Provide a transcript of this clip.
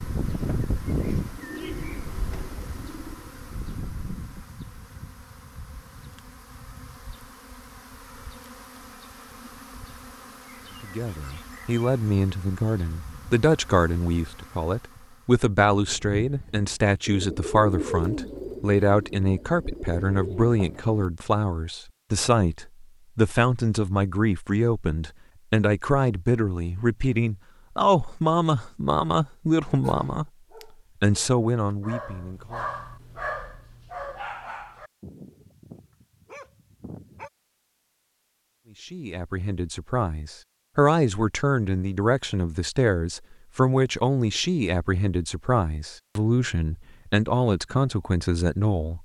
Together, he led me into the garden, the Dutch garden we used to call it, with a balustrade and statues at the farther front, laid out in a carpet pattern of brilliant colored flowers. The sight, the fountains of my grief reopened, and I cried bitterly, repeating, "Oh, Mama, Mama, little Mama," and so went on weeping and calling. She apprehended surprise. Her eyes were turned in the direction of the stairs, from which only she apprehended surprise, evolution, and all its consequences at Knowle.